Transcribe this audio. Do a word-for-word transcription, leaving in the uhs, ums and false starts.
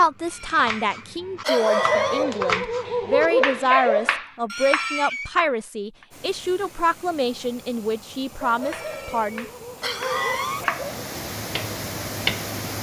About this time that King George of England, very desirous of breaking up piracy, issued a proclamation in which he promised pardon